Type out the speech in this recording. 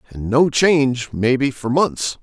and no change maybe for months.